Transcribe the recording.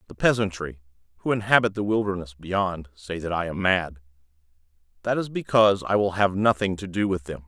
The peasantry, who inhabit the wilderness beyond, say that I am mad. That is because I will have nothing to do with them.